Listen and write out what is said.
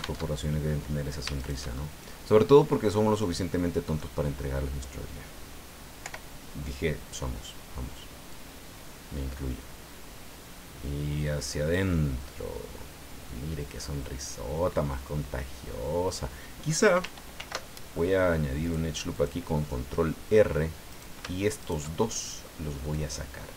corporaciones deben tener esa sonrisa, ¿no? Sobre todo porque somos lo suficientemente tontos para entregarles nuestro dinero. Dije somos, vamos, me incluyo. Y hacia adentro, mire qué sonrisota más contagiosa. Quizá voy a añadir un edge loop aquí con control R y estos dos los voy a sacar.